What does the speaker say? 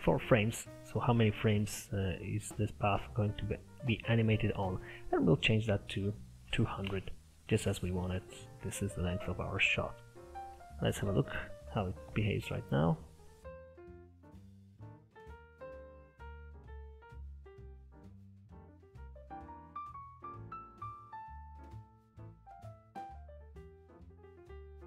4 frames. So how many frames is this path going to be animated on? And we'll change that to 200, just as we want it. This is the length of our shot. Let's have a look how it behaves right now.